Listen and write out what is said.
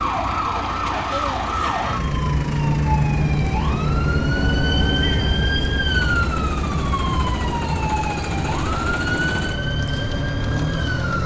(no speech)